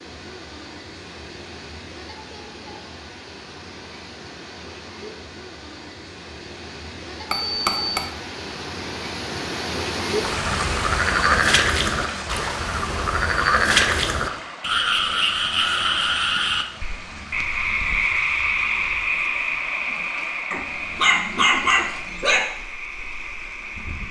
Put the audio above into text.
(no speech)